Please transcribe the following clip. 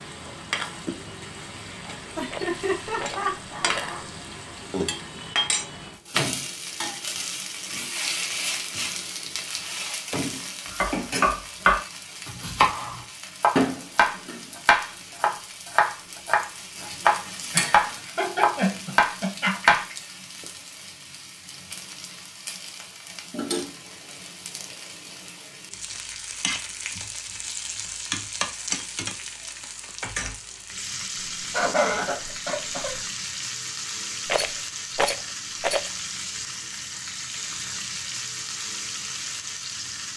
(no speech)